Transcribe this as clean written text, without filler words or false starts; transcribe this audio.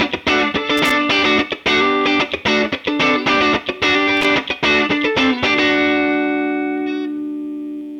(no speech)